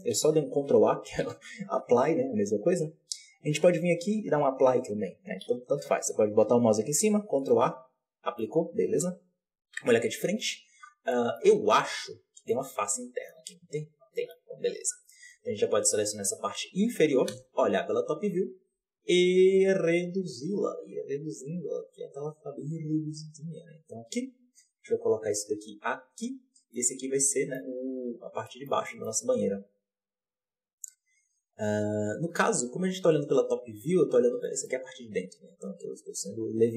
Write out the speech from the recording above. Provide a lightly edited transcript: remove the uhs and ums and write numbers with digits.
eu só dei um Ctrl A, que é Apply, né? A mesma coisa. A gente pode vir aqui e dar um Apply também, né? Então, tanto faz. Você pode botar o mouse aqui em cima, Ctrl A, aplicou, beleza? Vamos olhar aqui de frente. Eu acho que tem uma face interna aqui, não tem? Tem, então, beleza. A gente já pode selecionar essa parte inferior, olhar pela Top View e reduzi-la. Aqui ela está bem reduzidinha, né? Então aqui, a gente vai colocar isso daqui aqui. E esse aqui vai ser, né, a parte de baixo da nossa banheira. No caso, como a gente está olhando pela Top View, eu estou olhando para essa aqui é a parte de dentro, né? Então aqui eu estou sendo